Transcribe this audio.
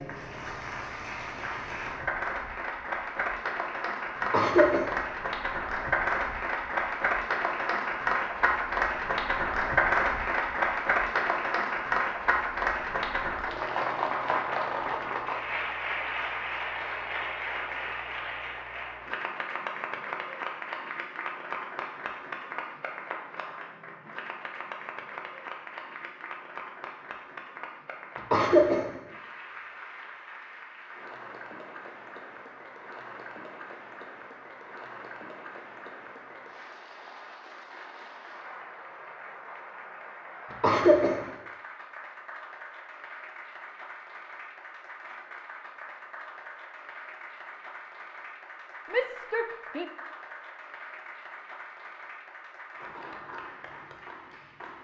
Mr. Beep.